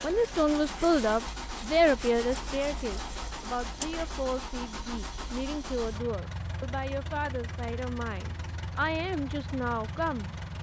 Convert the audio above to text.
When the stone was pulled up, there appeared a staircase, about 3 or 4 feet deep, leading to a door. "By your father's side or mine? I am just now come."